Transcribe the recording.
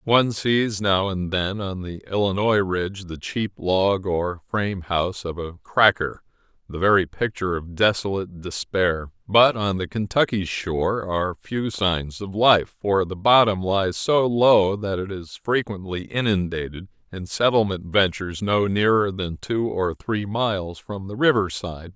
One sees now and then on the Illinois ridge the cheap log or frame house of a cracker, the very picture of desolate despair. But on the Kentucky shore are few signs of life, for the bottom lies so low that it is frequently inundated, and settlement ventures no nearer than 2 or 3 miles from the riverside.